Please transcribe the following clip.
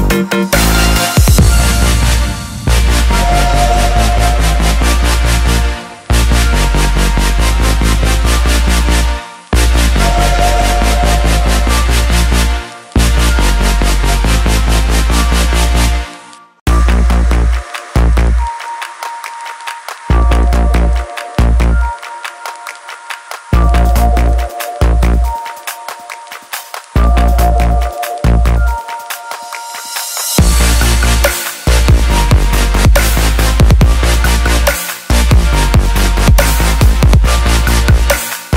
(no speech)